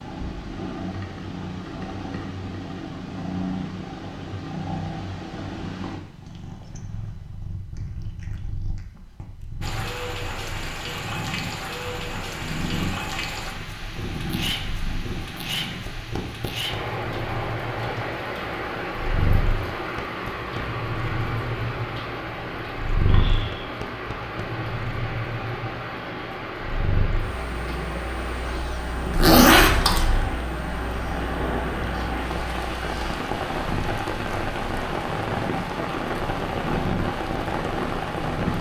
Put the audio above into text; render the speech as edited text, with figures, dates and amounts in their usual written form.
(no speech)